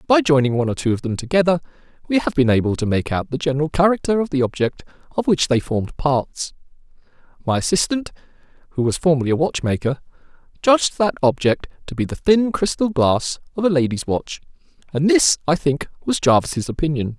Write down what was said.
By joining one or two of them together, we have been able to make out the general character of the object of which they formed parts. My assistant, who was formerly a watchmaker, judged that object to be the thin crystal glass of a lady's watch, and this, I think, was Jarvis's opinion.